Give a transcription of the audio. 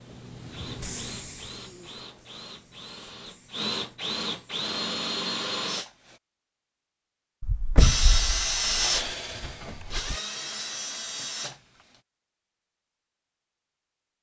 (no speech)